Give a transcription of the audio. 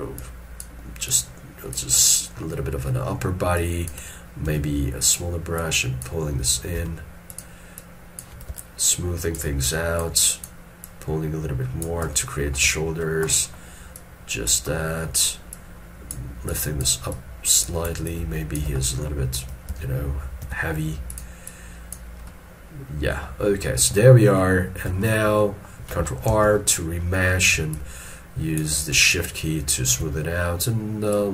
just a little bit of an upper body, maybe a smaller brush, and pulling this in, smoothing things out, pulling a little bit more to create shoulders, just that, lifting this up slightly, maybe he is a little bit, you know, heavy. Yeah, okay, so there we are, and now Ctrl R to remesh and use the Shift key to smooth it out, and